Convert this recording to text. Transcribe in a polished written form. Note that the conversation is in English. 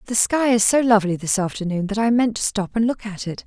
The sky is so lovely this afternoon that I meant to stop and look at it.